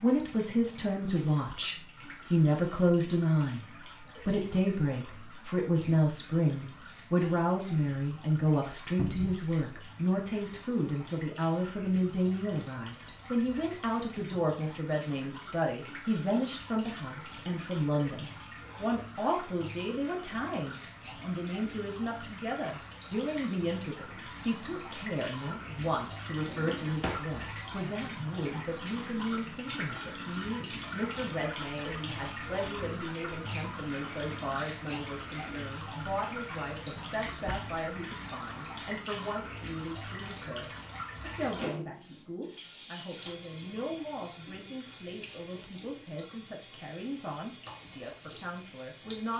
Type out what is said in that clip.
When it was his turn to watch, he never closed an eye, but at daybreak, for it was now spring, would rouse Mary and go up straight to his work, nor taste food until the hour for the midday meal arrived. When he went out of the door of Mr. Redmain's study, he vanished from the house and from London. One awful day they were tied, and the names were written up together. During the interval, he took care not once to refer to his threat, for that would but weaken the acquaintanceship he knew. Mr. Redmain had pleasure in behaving handsomely so far as money was concerned, bought his wife the best sapphire he could find, and for once really pleased her. If you're going back to school, I hope you'll hear no more of breaking slates over people's heads and such carryings on. Yes, for Counselor was not